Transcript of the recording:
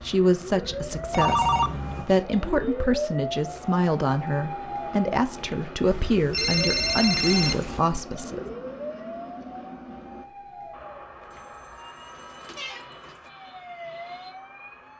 She was such a success that important personages smiled on her and asked her to appear under undreamed-of auspices.